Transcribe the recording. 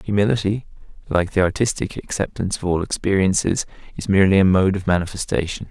Humility, like the artistic acceptance of all experiences, is merely a mode of manifestation.